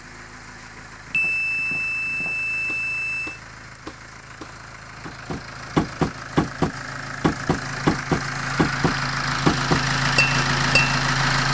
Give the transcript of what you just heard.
(no speech)